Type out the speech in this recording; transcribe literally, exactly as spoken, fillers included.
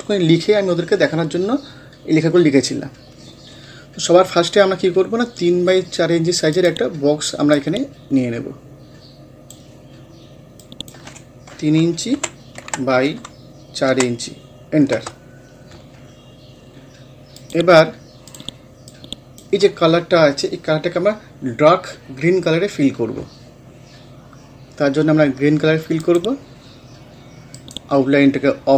ওখানে লিখে আমি ওদেরকে দেখানোর জন্য এই লেখাগুলো লিখেছিলাম। তো সবার ফার্স্টে আমরা কী করবো না, তিন বাই চার ইঞ্চি সাইজের একটা বক্স আমরা এখানে নিয়ে নেব। তিন ইঞ্চি বাই চার ইঞ্চি, এন্টার। এবার এই যে কালারটা আছে এই কালারটাকে আমরা ডার্ক গ্রিন কালারে ফিল করব। তার জন্য আমরা গ্রিন কালার ফিল করব, আউটলাইনটাকে